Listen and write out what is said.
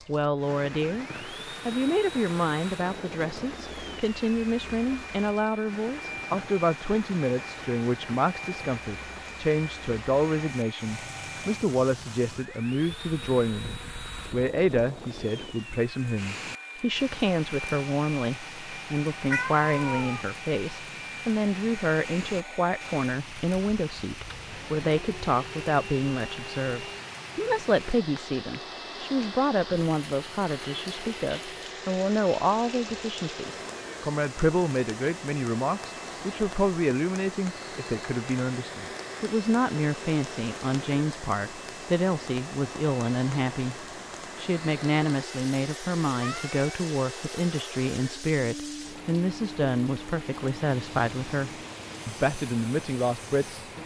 "Well, Laura dear, have you made up your mind about the dresses?" continued Miss Rennie in a louder voice. After about 20 minutes, during which Mike's discomfort changed to a dull resignation, Mr. Wallace suggested a move to the drawing room, where Ada, he said, would play some hymns. He shook hands with her warmly and looked inquiringly in her face, and then drew her into a quiet corner in a window seat, where they could talk without being much observed. "You must let Peggy see them. She was brought up in one of those cottages you speak of, and will know all their deficiencies." Comrade Prebble made a great many remarks, which were probably illuminating if they could have been understood. It was not mere fancy on Jane's part that Elsie was ill and unhappy. She had magnanimously made up her mind to go to work with industry and spirit, and Mrs. Dunn was perfectly satisfied with her. Battered and emitting last breaths,